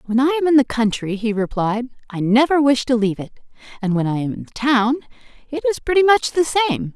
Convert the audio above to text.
"When I am in the country," he replied, "I never wish to leave it, and when I am in town, it is pretty much the same."